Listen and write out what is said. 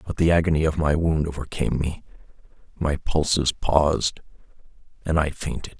but the agony of my wound overcame me. My pulses paused, and I fainted.